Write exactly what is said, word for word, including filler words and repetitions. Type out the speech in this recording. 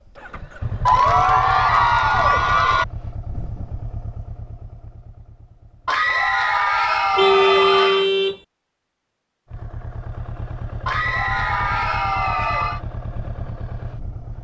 (no speech)